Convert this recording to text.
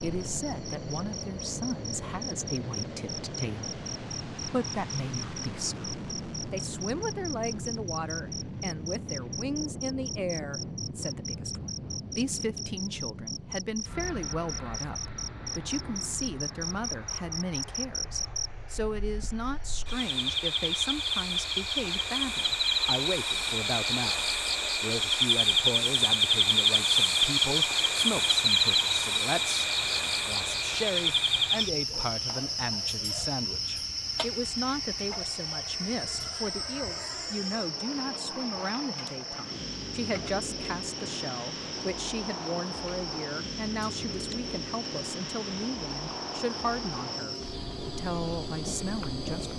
It is said that one of their sons has a white-tipped tail, but that may not be so. They swim with their legs in the water and with their wings in the air, said the biggest one. These 15 children had been fairly well brought up, but you can see that their mother had many cares, so it is not strange if they sometimes behaved badly. I waited for about an hour, wrote a few editorials advocating the rights of the people, smoked some Turkish cigarettes, a glass of sherry, and ate part of an anchovy sandwich. It was not that they were so much missed, for the eels, you know, do not swim around in the daytime. She had just cast the shell, which she had worn for a year, and now she was weak and helpless until the new one should harden on her, until by smelling just